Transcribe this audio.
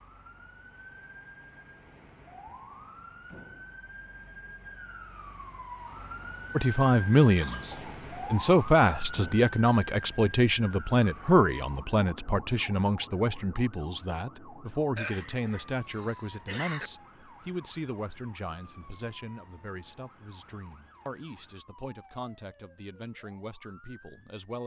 $45 million. And so fast does the economic exploitation of the planet hurry on the planet's partition amongst the Western peoples that, before he could attain the stature requisite to menace, he would see the Western giants in possession of the very stuff of his dream. Far East is the point of contact of the adventuring Western people, as well